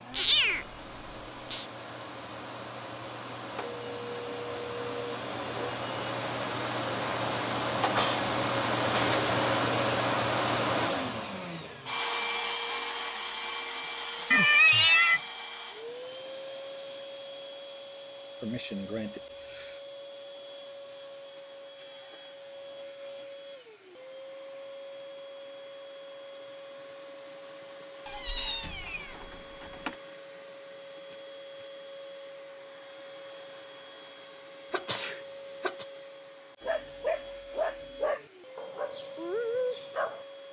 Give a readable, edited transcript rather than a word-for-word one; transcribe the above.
Permission granted.